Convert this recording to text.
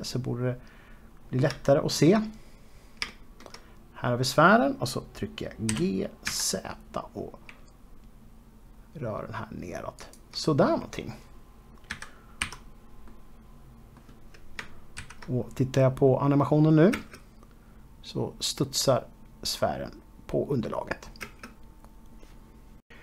så borde det bli lättare att se. Här har vi sfären och så trycker jag G, Z och rör den här neråt. Sådär någonting. Och tittar jag på animationen nu så studsar sfären på underlaget.